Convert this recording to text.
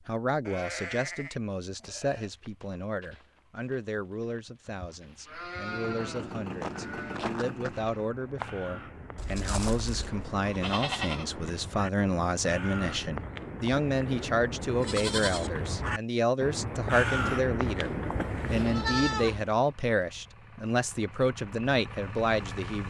how Raguel suggested to Moses to set his people in order, under their rulers of thousands and rulers of hundreds, who lived without order before, and how Moses complied in all things with his father-in-law's admonition. The young men he charged to obey their elders, and the elders to hearken to their leader. And indeed they had all perished, unless the approach of the night had obliged the Hebrews